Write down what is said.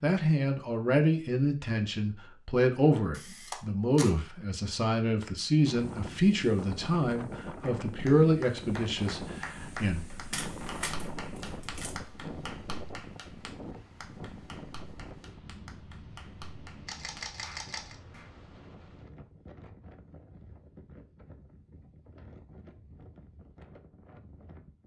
That hand, already in intention, played over it, the motive as a sign of the season, a feature of the time, of the purely expeditious inn.